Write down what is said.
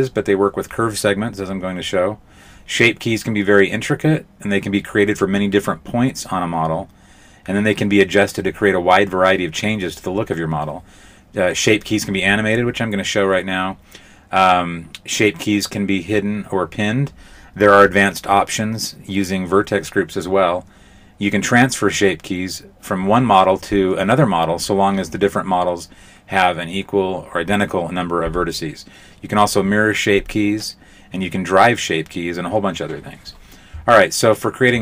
but they work with curved segments, as I'm going to show. Shape keys can be very intricate, and they can be created for many different points on a model, and then they can be adjusted to create a wide variety of changes to the look of your model. Shape keys can be animated, which I'm going to show right now. Shape keys can be hidden or pinned. There are advanced options using vertex groups as well. You can transfer shape keys from one model to another model so long as the different models have an equal or identical number of vertices. You can also mirror shape keys, and you can drive shape keys and a whole bunch of other things. Alright, so for creating